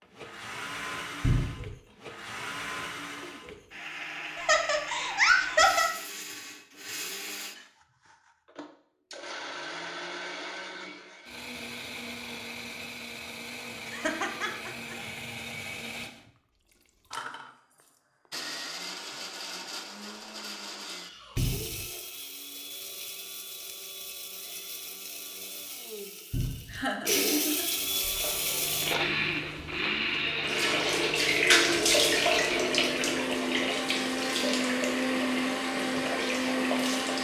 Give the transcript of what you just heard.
(no speech)